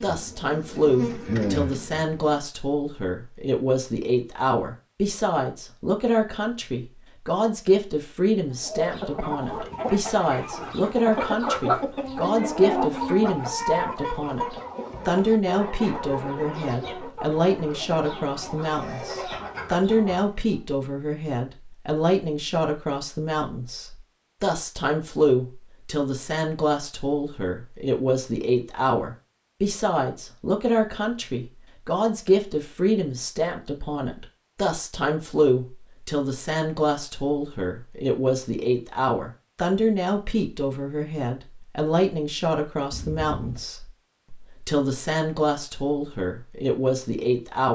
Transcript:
Thus time flew, till the sand glass told her it was the 8th hour. Besides, look at our country! God's gift of freedom stamped upon it. Thunder now peeped over her head, and lightning shot across the mountains. Thus time flew, till the sand glass told her it was the 8th hour. Besides, look at our country! God's gift of freedom stamped upon it. Thus time flew, till the sand glass told her it was the 8th hour. Thunder now peeped over her head, and lightning shot across the mountains. Till the sand glass told her it was the 8th hour.